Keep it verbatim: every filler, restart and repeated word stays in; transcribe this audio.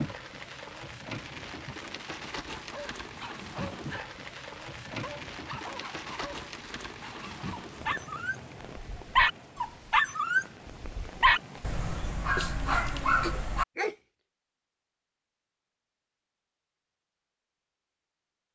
(no speech)